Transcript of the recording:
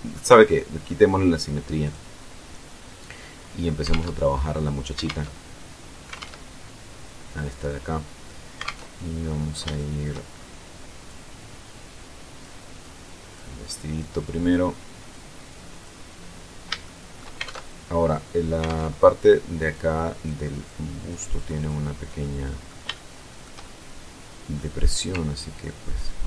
¿Sabe qué? Quitémosle la simetría y empecemos a trabajar a la muchachita, a esta de acá, y vamos a ir al vestidito primero. Ahora, en la parte de acá del busto tiene una pequeña depresión, así que pues